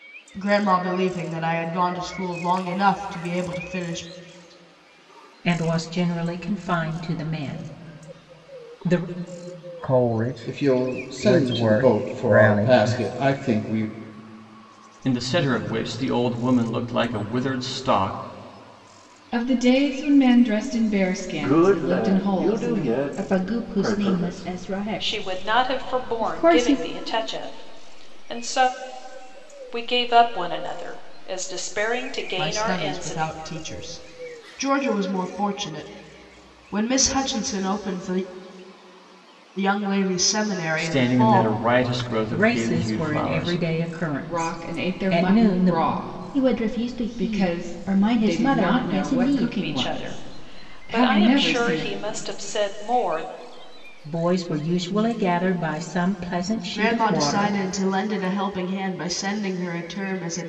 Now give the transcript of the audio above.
Grandma believing that I had gone to school long enough to be able to finish, and was generally confined to the men. Coleridge, if you'll send to vote for our basket, I think we... In the center of which the old woman looked like a withered stalk. Of the days when men dressed in bearskins lived in holes. Of a goop whose name was Ezra Heck. She would not have forborne giving thee a touch of. And so we gave up one another, as despairing to gain our ends without teachers. Georgia was more fortunate. When Miss Hutchinson opened the young ladies' seminary in the fall, in that riotous growth of races were an everyday occurrence. Rock and ate their mutton raw. He would refuse to eat because or mind his mother not know what cooking each other. But I am sure he must have said more. Boys were usually gathered by some pleasant sheet of water. Grandma decided to lend it a helping hand by sending her a term as a